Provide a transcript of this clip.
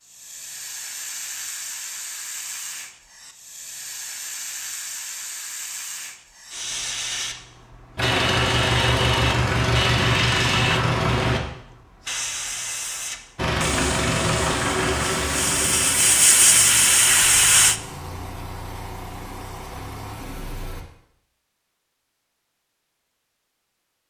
(no speech)